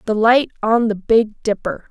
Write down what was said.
The light on the Big Dipper.